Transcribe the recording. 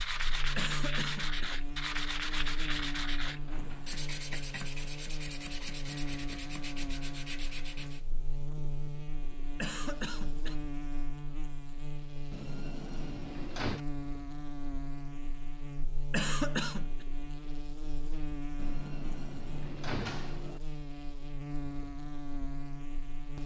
(no speech)